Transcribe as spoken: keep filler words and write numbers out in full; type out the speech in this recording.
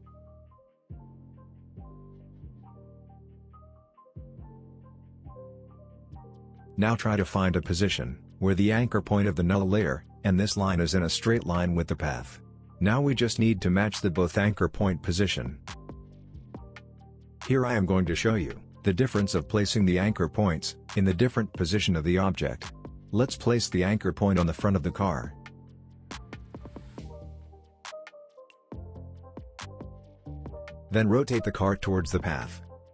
Now try to find a position where the anchor point of the null layer and this line is in a straight line with the path. Now we just need to match the both anchor point position. Here I am going to show you the difference of placing the anchor points in the different position of the object. Let's place the anchor point on the front of the car. Then rotate the car towards the path.